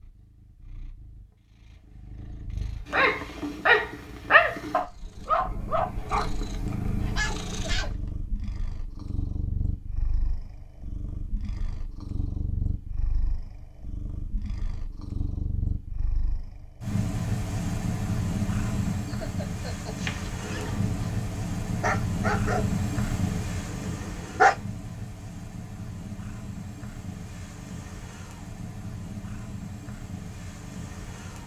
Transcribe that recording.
(no speech)